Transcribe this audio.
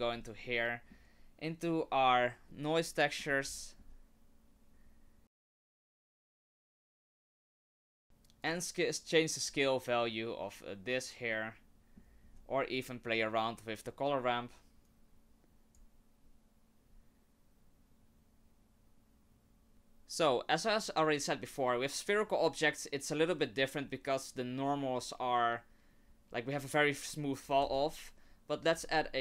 go into here, into our noise textures, and change the scale value of this here, or even play around with the color ramp. So, as I already said before, with spherical objects it's a little bit different because the normals are, like, we have a very smooth fall off. But let's add